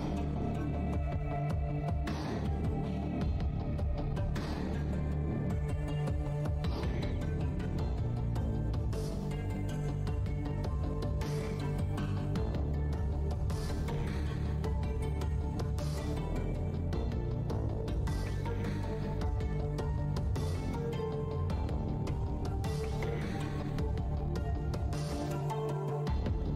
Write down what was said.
(no speech)